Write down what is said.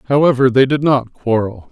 However, they did not quarrel.